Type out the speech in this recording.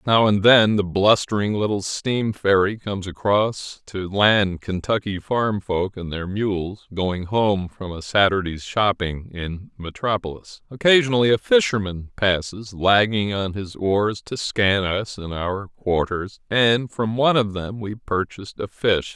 Now and then, the blustering little steam ferry comes across to land Kentucky farm folk and their mules going home from a Saturday's shopping in Metropolis. Occasionally, a fisherman passes, lagging on his oars to scan us in our quarters, and from one of them we purchased a fish